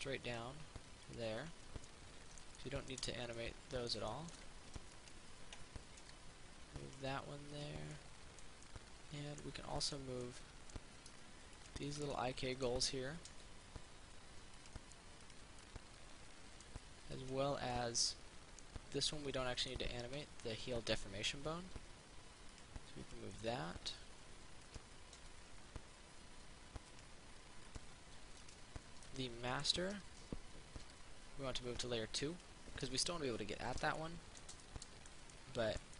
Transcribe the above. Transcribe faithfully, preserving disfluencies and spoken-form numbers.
straight down there. So you don't need to animate those at all. Move that one there. And we can also move these little I K goals here, as well as this one we don't actually need to animate, the heel deformation bone. So we can move that. The master, we want to move to layer two, because we still want to be able to get at that one, but